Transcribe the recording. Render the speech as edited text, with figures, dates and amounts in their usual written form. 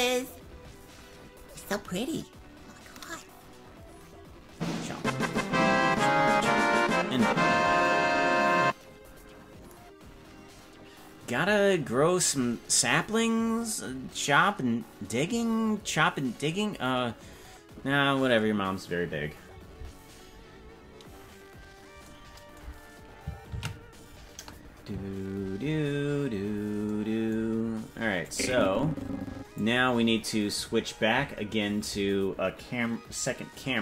It's so pretty. Oh my god. Shop. Gotta grow some saplings, chop and digging. Nah, whatever, your mom's very big. Alright, so now we need to switch back again to a second camera.